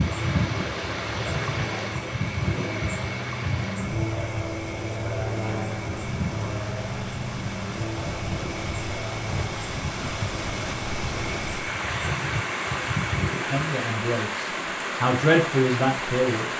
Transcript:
Henry and Blake. How dreadful is that period!